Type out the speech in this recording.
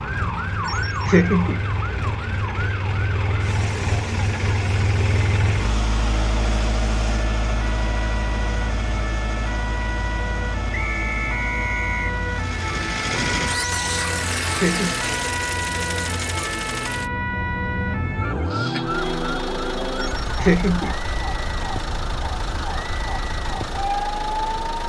(no speech)